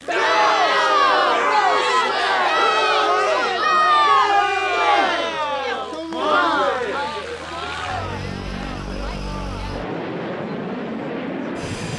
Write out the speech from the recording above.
(no speech)